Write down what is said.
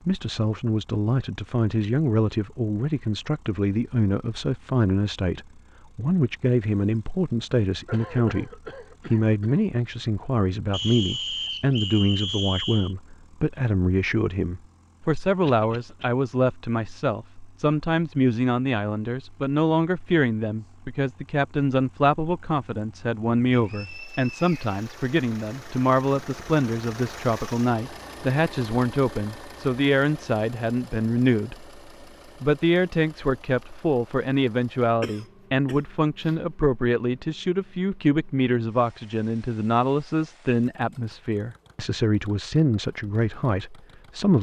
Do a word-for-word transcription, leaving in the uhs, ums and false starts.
Mister Sultan was delighted to find his young relative already constructively the owner of so fine an estate, one which gave him an important status in the county. He made many anxious inquiries about Mimi and the doings of the White Worm, but Adam reassured him. For several hours I was left to myself, sometimes musing on the islanders, but no longer fearing them, because the captain's unflappable confidence had won me over, and sometimes forgetting them to marvel at the splendors of this tropical night. The hatches weren't open, so the air inside hadn't been renewed. But the air tanks were kept full for any eventuality, and would function appropriately to shoot a few cubic meters of oxygen into the Nautilus's thin atmosphere. Necessary to ascend such a great height, some of